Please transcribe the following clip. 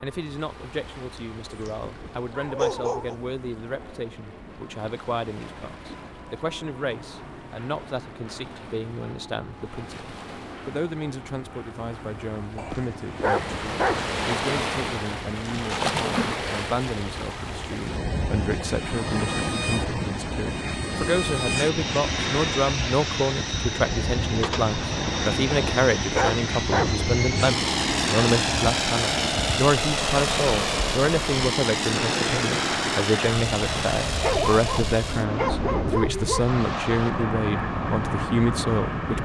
And if it is not objectionable to you, Mr. Gural, I would render myself again worthy of the reputation which I have acquired in these parts. The question of race, and not that of conceit, being, you understand, the principle. But though the means of transport devised by Jerome were primitive, he was going to take with him a numerous and abandon himself to the stream under exceptional conditions of comfort and security. Fragoso had no big box, nor drum, nor cornet to attract the attention of his plans, not even a carriage of shining copper with resplendent lamps, nor ornamented glass panels, nor a huge parasol, nor anything whatever to impress the public, as they generally have it there, bereft of their crowns, through which the sun luxuriantly rayed onto the humid soil which